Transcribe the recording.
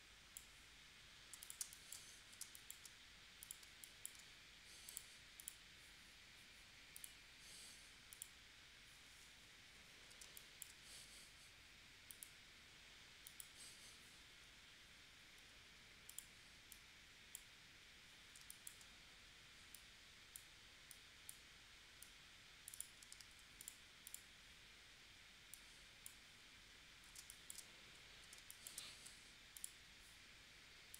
(no speech)